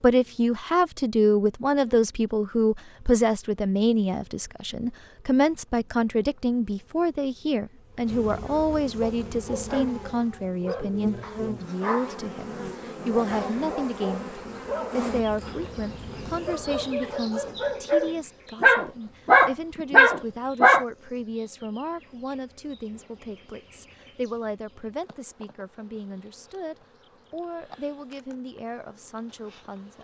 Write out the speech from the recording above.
But if you have to do with one of those people who, possessed with a mania of discussion, commence by contradicting before they hear, and who are always ready to sustain the contrary opinion, yield to him. You will have nothing to gain with him. If they are frequent, conversation becomes tedious gossiping. If introduced without a short previous remark, one of two things will take place. They will either prevent the speaker from being understood, or they will give him the air of Sancho Panza,